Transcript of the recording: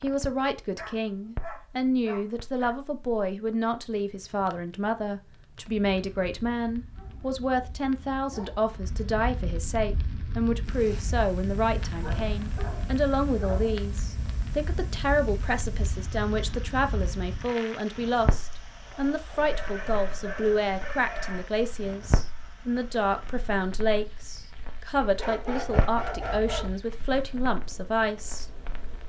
He was a right good king, and knew that the love of a boy who would not leave his father and mother to be made a great man was worth 10,000 offers to die for his sake, and would prove so when the right time came. And along with all these, think of the terrible precipices down which the travellers may fall and be lost, and the frightful gulfs of blue air cracked in the glaciers, and the dark profound lakes, covered like little Arctic oceans with floating lumps of ice.